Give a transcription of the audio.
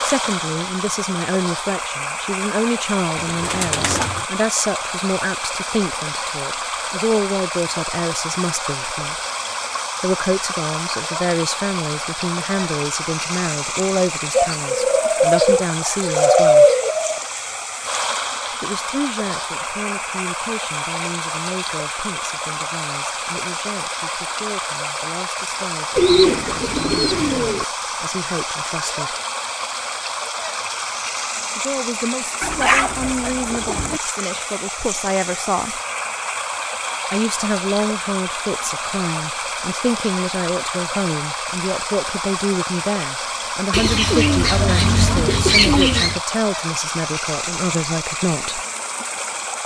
Secondly, and this is my own reflection, she was an only child and an heiress, and as such was more apt to think than to talk, as all well-brought-up heiresses must be, I think. There were coats of arms of the various families with whom the Hanburys had intermarried all over these panels, and up and down the ceiling as well. It was through Jacques that the plan of communication by means of a nosegay of pinks had been devised, and it was Jacques who procured him the last disguise as he hoped and trusted. The girl was the most stubborn, unreasonable, vixenish little puss I ever saw. I used to have long, hard fits of crying, and thinking that I ought to go home, and yet what could they do with me there? And 150 other anxious thoughts, some of which I could tell to Mrs. Medlicott and others I could not.